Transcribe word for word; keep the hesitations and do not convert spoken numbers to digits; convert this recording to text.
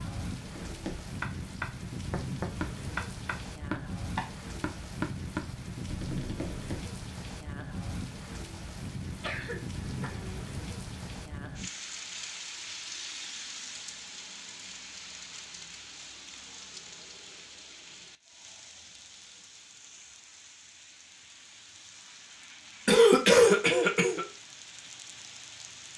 (no speech)